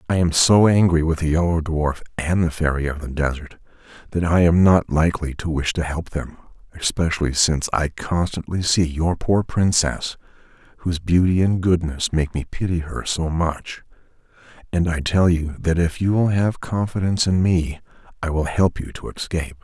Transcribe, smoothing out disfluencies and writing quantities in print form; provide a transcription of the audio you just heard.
I am so angry with the yellow dwarf and the fairy of the desert that I am not likely to wish to help them, especially since I constantly see your poor princess, whose beauty and goodness make me pity her so much. And I tell you that if you will have confidence in me, I will help you to escape.